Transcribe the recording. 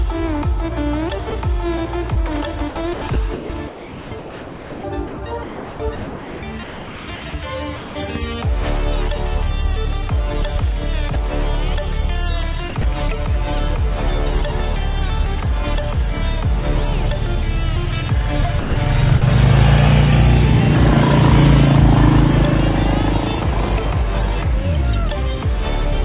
(no speech)